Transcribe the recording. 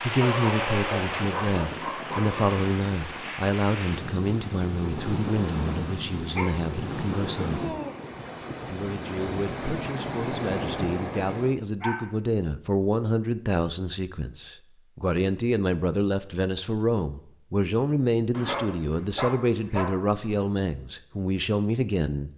He gave me the paper which he had read, and the following night I allowed him to come into my room through the window under which he was in the habit of conversing with me. You are a Jew who had purchased for His Majesty the gallery of the Duke of Modena for 100,000 sequins. Guarienti and my brother left Venice for Rome, where Jean remained in the studio of the celebrated painter Raphael Mengs, whom we shall meet again